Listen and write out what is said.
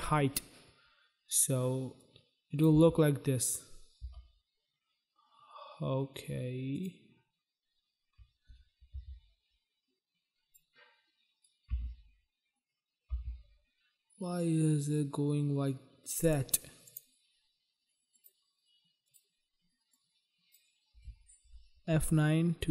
height. So it will look like this. Okay. Why is it going like that? F9 to